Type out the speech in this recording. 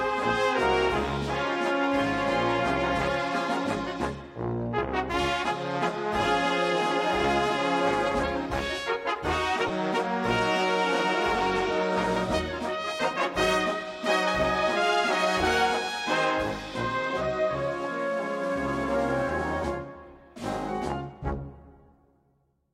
(no speech)